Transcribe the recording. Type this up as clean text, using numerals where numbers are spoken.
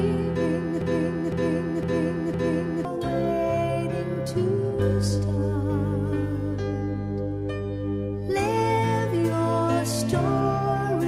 (no speech)